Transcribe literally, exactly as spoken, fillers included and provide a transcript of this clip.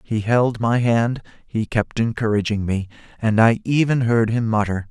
He held my hand, he kept encouraging me, and I even heard him mutter,